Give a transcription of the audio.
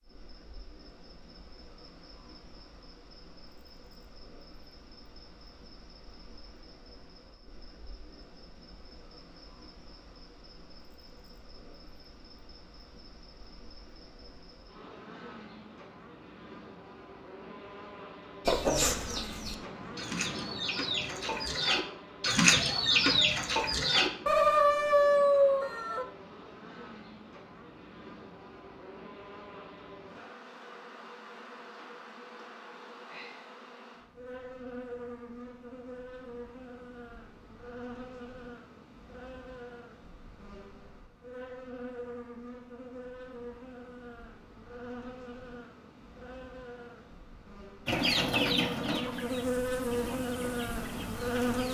(no speech)